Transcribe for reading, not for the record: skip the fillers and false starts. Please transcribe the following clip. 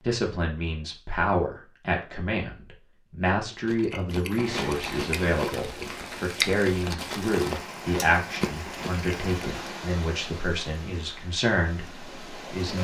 Discipline means power at command, mastery of the resources available for carrying through the action undertaken in which the person is concerned is